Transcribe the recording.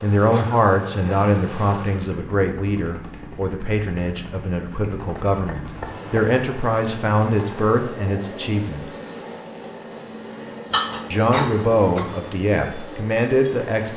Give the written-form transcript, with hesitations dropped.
in their own hearts and not in the promptings of a great leader or the patronage of an equivocal government. Their enterprise found its birth and its achievement. Jean Ribaut of Dieppe commanded the expedition